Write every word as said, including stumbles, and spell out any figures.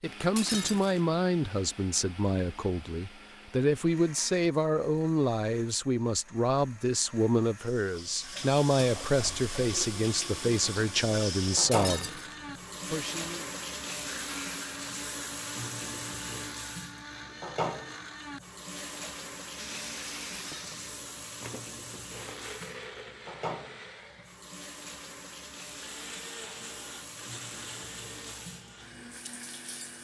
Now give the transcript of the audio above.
"It comes into my mind, husband," said Maya coldly, "that if we would save our own lives, we must rob this woman of hers." Now Maya pressed her face against the face of her child and sobbed, for she